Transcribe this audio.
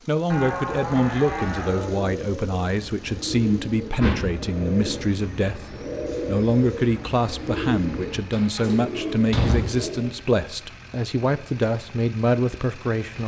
No longer could Edmond look into those wide open eyes which had seemed to be penetrating the mysteries of death. No longer could he clasp the hand which had done so much to make his existence blessed. As he wiped the dust, made mud with perspiration